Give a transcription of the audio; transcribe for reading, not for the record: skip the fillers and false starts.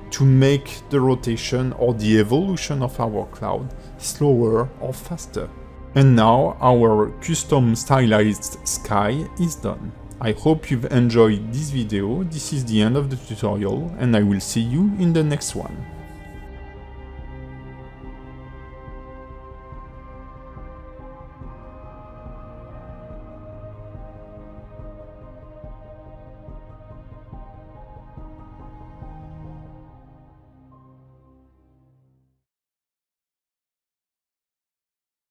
to make the rotation or the evolution of our cloud slower or faster. And now our custom stylized sky is done. I hope you've enjoyed this video. This is the end of the tutorial, and I will see you in the next one.